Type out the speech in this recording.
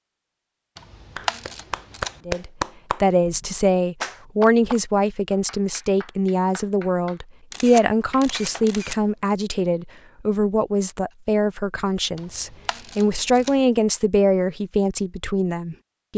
That is to say, warning his wife against a mistake in the eyes of the world, he had unconsciously become agitated over what was the affair of her conscience, and was struggling against the barrier he fancied between them.